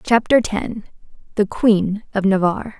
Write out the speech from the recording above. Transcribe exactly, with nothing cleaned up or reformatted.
Chapter ten. The Queen of Navarre.